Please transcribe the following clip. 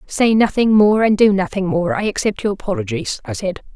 Say nothing more and do nothing more. I accept your apologies, I said.